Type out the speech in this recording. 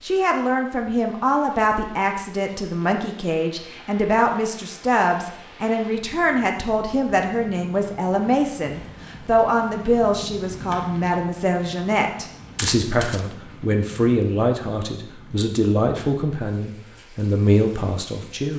She had learned from him all about the accident to the monkey cage and about Mr. Stubbs, and in return had told him that her name was Ella Mason, though on the bill she was called Mademoiselle Jeannette. Mrs. Packard, when free and light-hearted, was a delightful companion, and the meal passed off cheerily.